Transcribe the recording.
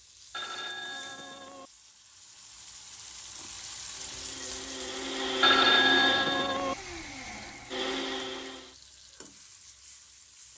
(no speech)